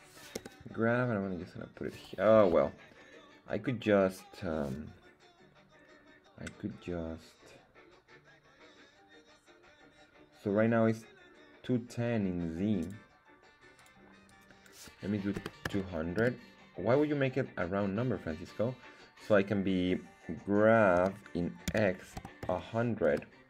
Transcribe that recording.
grab, and I'm just gonna put it here. Oh well, I could just so right now it's 210 in Z. Let me do 200. Why would you make it a round number, Francisco? So I can be graph in X 100